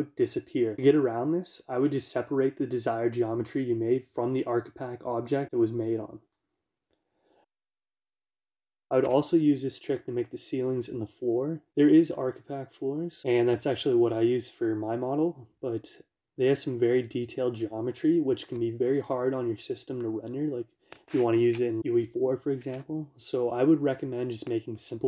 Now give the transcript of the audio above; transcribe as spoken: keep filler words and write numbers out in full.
would disappear. To get around this, I would just separate the desired geometry you made from the Archipack object it was made on. I would also use this trick to make the ceilings and the floor. There is Archipack floors, and that's actually what I use for my model, but they have some very detailed geometry, which can be very hard on your system to render, like if you want to use it in U E four, for example. So I would recommend just making simple